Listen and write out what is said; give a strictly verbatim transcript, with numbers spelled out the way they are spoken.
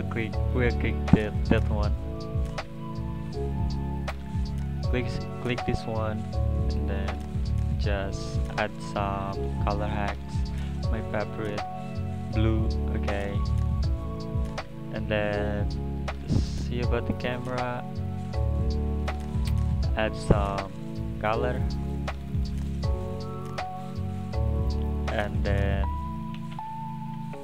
Click, we'll click that, that one. Click, click this one, and then just add some color hacks. My favorite, blue, okay. And then see about the camera, add some color, and then